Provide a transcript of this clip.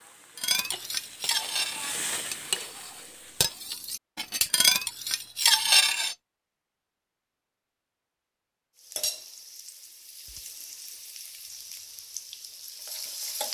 (no speech)